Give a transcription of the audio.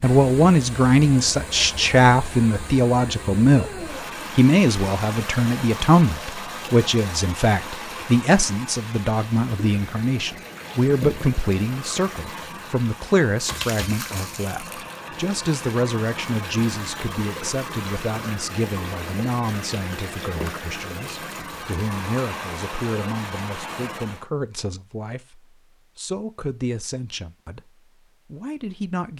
And while one is grinding such chaff in the theological mill, he may as well have a turn at the atonement, which is, in fact, the essence of the dogma of the Incarnation. We are but completing the circle from the clearest fragment of left. Just as the resurrection of Jesus could be accepted without misgiving by the non-scientific early Christians, to whom miracles appeared among the most frequent occurrences of life, so could the ascension. Why did he not